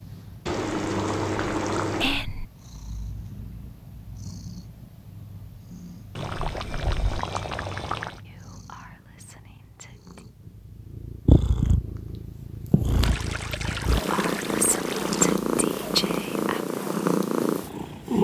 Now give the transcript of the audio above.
(no speech)